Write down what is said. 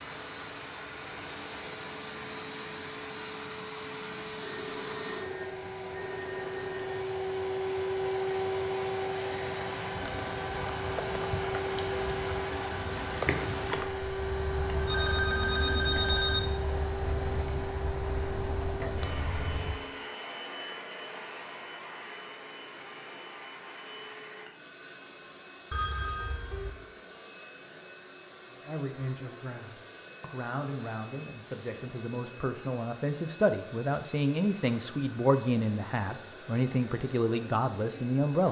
Every inch of ground. Round and rounder, and subject him to the most personal and offensive study, without seeing anything Swedenborgian in the hat, or anything particularly godless in the umbrella.